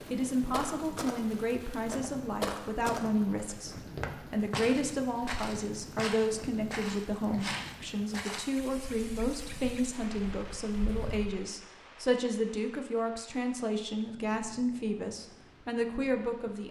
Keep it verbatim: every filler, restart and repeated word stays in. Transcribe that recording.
It is impossible to win the great prizes of life without running risks, and the greatest of all prizes are those connected with the home actions of the two or three most famous hunting books of the Middle Ages, such as the Duke of York's translation of Gaston Phoebus, and the queer book of the